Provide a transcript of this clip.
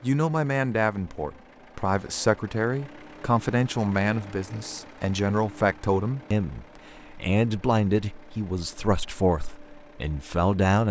You know my man Davenport, private secretary, confidential man of business, and general factotum? And blinded, he was thrust forth, and fell down